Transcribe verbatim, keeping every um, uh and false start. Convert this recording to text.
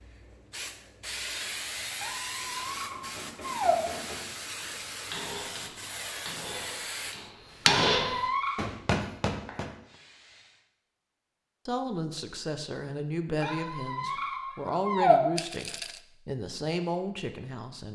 Solomon's successor and a new bevy of hens were already roosting in the same old chicken house, and